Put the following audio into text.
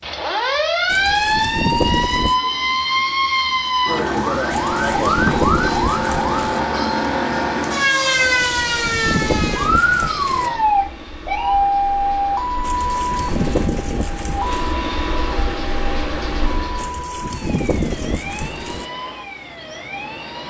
(no speech)